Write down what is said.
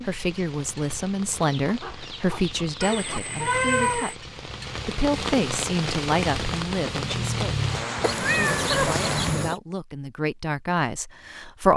Her figure was lissom and slender, her features delicate and clearly cut. The pale face seemed to light up and live when she spoke. There was a quiet, devout look in the great dark eyes. For